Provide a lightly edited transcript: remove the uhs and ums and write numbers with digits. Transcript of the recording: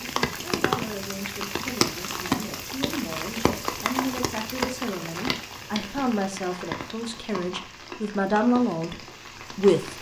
After the ceremony, I found myself in a close carriage with Madame Lalande, with